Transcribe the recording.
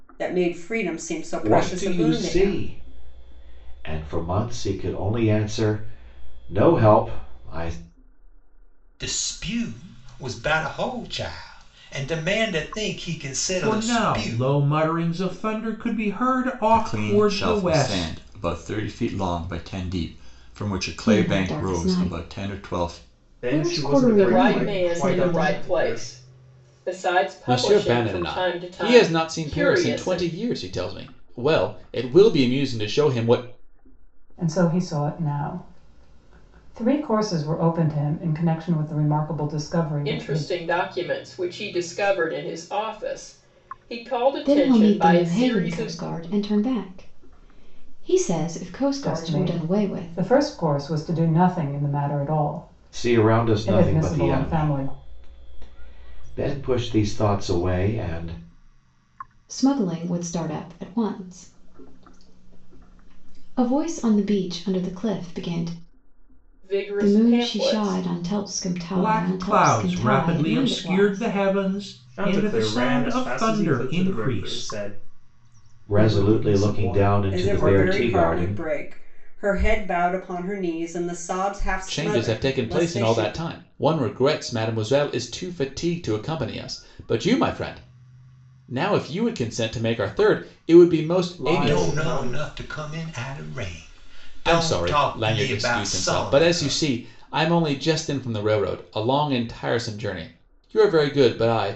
that made freedom seem so precious a boon to him. What do you see? And for months he could only answer, "No help, The spew was about a whole child, and the man to think he can settle a spew. Low mutterings of thunder could be heard off towards the west. Of sand, about 30 feet long by 10 deep, from which a clay bank rose about 10 or 12 feet. Then she was the right man in the right place. Besides publishing from time to time. He has not seen Paris in 20 years, he tells me. Well, it will be amusing to show him what... And so he saw it now. 3 courses were open to him in connection with the remarkable discovery. Interesting documents which he discovered in his office. He called attention by a series of... Coast Guard and turned back. He says if Coast Guards were done away with... The first course was to do nothing in the matter at all. See around us nothing but the unknown. Ben pushed these thoughts away and... Smuggling would start up at once. A voice on the beach under the cliff began to... Vigorous the moon she shied on Telscombe Tower. Black clouds rapidly obscured the heavens, and the sound of thunder increased. Resolutely looking down into the bare tea garden. Her head bowed upon her knees, and the sobs half smothered. Changes have taken place in all that time. One regrets Mademoiselle is too fatigued to accompany us. But you, my friend, now if you would consent to make our third, it would be most amiable. Don't know enough to come in out of rain. I'm sorry, Lanyard excused himself, but as you see, I'm only just in from the railroad, a long and tiresome journey. You are very good, but